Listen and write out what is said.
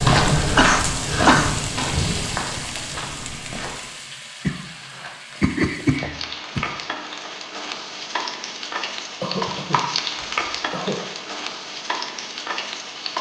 (no speech)